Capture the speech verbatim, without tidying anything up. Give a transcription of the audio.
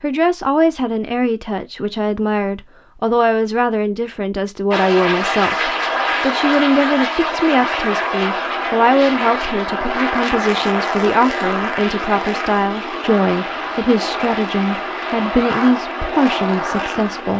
Her dress always had an airy touch which I admired, although I was rather indifferent as to what I wore myself, but she would endeavour to fix me up tastefully, while I would help her to put her compositions for the offering into proper style. Joy that his stratagem had been at least partially successful.